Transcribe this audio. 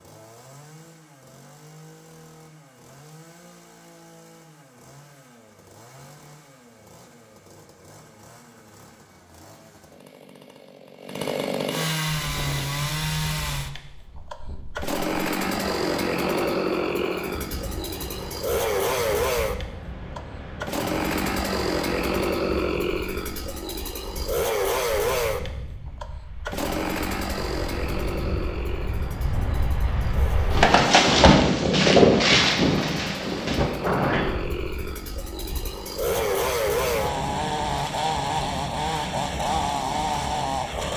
(no speech)